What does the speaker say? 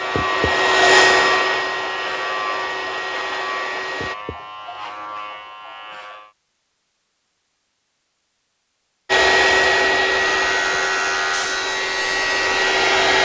(no speech)